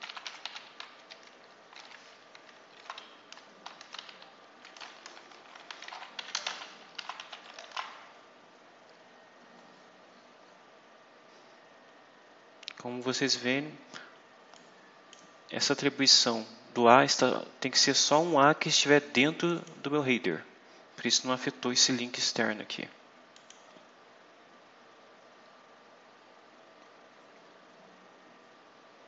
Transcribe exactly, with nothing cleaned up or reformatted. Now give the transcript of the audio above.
Como vocês veem, essa atribuição do A está, tem que ser só um A que estiver dentro do meu header. Por isso não afetou esse link externo aqui.